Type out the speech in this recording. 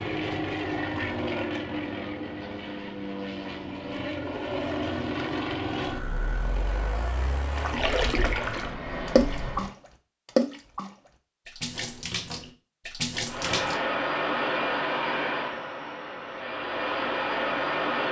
(no speech)